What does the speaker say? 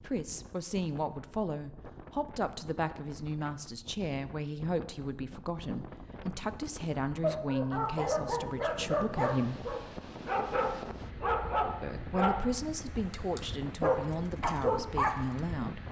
Pris, foreseeing what would follow, hopped up to the back of his new master's chair, where he hoped he would be forgotten, and tucked his head under his wing in case Osterbridge should look at him. When the prisoners had been tortured until beyond the power of speaking aloud,